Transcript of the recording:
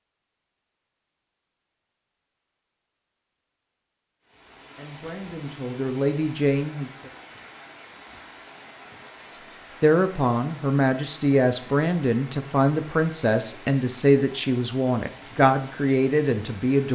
And Brandon told her Lady Jane had said. Thereupon, Her Majesty asked Brandon to find the princess and to say that she was wanted, God created and to be adored.